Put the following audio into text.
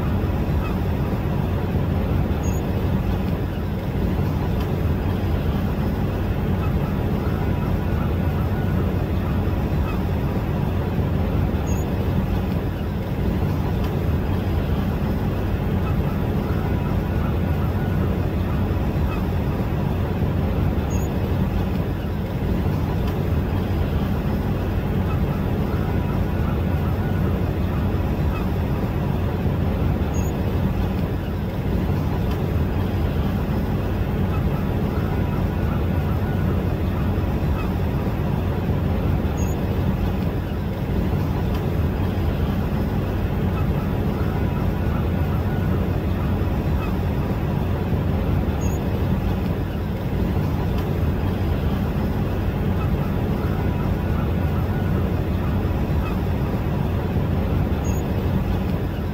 (no speech)